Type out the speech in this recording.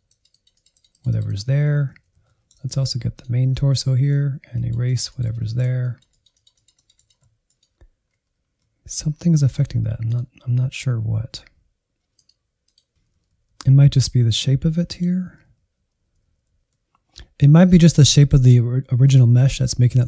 whatever's there. Let's also get the main torso here and erase whatever's there. Something is affecting that. I'm not sure what. It might just be the shape of it here. It might be just the shape of the original mesh that's making that